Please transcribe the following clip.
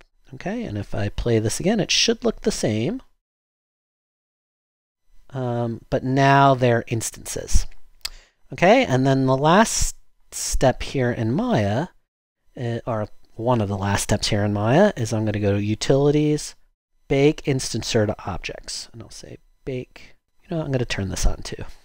Okay, and if I play this again, it should look the same. But now they're instances. Okay, and then the last step here in Maya, or one of the last steps here in Maya, is I'm going to go to Utilities, Bake Instancer to Objects. And I'll say Bake. You know, I'm going to turn this on too.